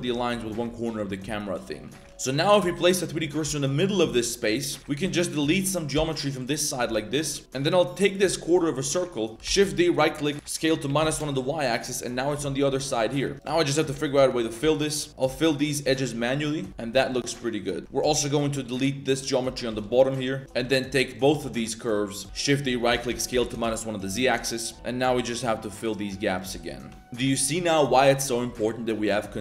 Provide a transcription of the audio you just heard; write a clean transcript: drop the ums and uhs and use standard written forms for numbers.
aligns with one corner of the camera thing. So now if we place a 3D cursor in the middle of this space, we can just delete some geometry from this side like this. And then I'll take this quarter of a circle, Shift D, right click, scale to -1 on the Y-axis, and now it's on the other side here. Now I just have to figure out a way to fill this. I'll fill these edges manually, and that looks pretty good. We're also going to delete this geometry on the bottom here, and then take both of these curves, Shift D, right click, scale to -1 on the Z-axis, and now we just have to fill these gaps again. Do you see now why it's so important that we have